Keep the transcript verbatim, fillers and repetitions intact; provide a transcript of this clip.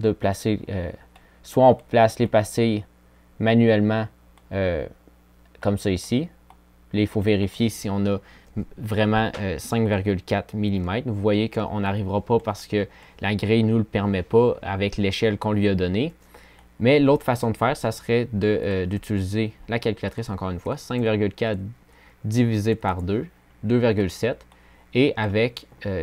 de placer, euh, soit on place les pastilles manuellement euh, comme ça ici. Là, il faut vérifier si on a vraiment euh, cinq virgule quatre millimètres. Vous voyez qu'on n'arrivera pas parce que la grille ne nous le permet pas avec l'échelle qu'on lui a donnée. Mais l'autre façon de faire, ça serait d'utiliser de, euh, la calculatrice encore une fois, cinq virgule quatre divisé par deux, deux virgule sept, et avec euh,